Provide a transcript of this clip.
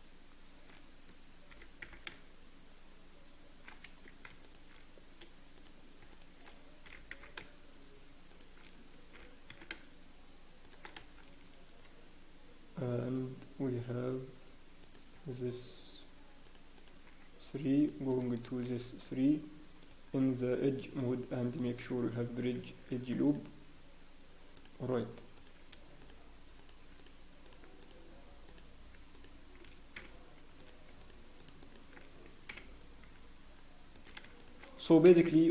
and we have this 3 going to this 3 in the edge mode, and make sure you have bridge edge loop. Alright, so basically